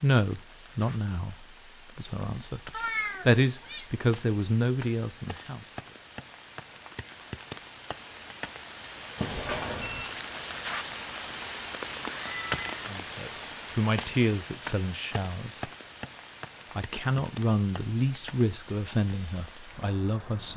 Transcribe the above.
"No, not now," was her answer. "That is, because there was nobody else in the house." Through my tears that fell in showers. "I cannot run the least risk of offending her. I love her